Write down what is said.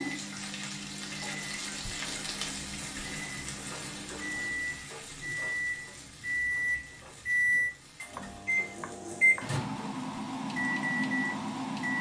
(no speech)